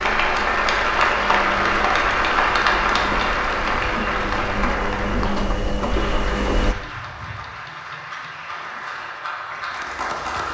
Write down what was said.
(no speech)